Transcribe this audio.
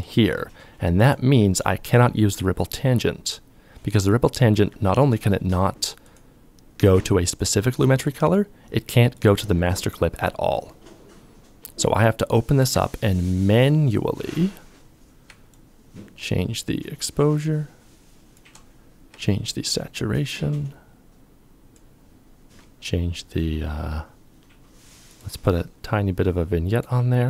here. And that means I cannot use the ripple tangent, because the ripple tangent, not only can it not go to a specific Lumetri color, it can't go to the master clip at all. So I have to open this up and manually change the exposure, change the saturation, change the, let's put a tiny bit of a vignette on there.